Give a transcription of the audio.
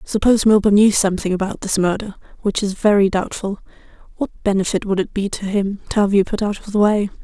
Suppose Milburn knew something about this murder, which is very doubtful. What benefit would it be to him to have you put out of the way?